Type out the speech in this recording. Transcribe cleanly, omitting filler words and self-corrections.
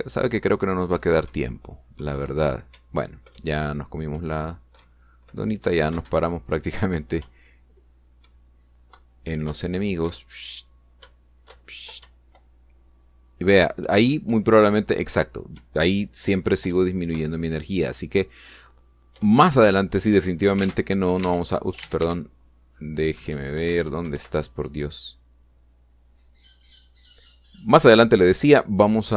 sabe que creo que no nos va a quedar tiempo, la verdad. Bueno, ya nos comimos la donita, ya nos paramos prácticamente en los enemigos. Y vea, ahí muy probablemente, exacto, ahí siempre sigo disminuyendo mi energía, así que más adelante sí, definitivamente que no vamos a... Ups, perdón, déjeme ver, ¿dónde estás, por Dios? Más adelante le decía, vamos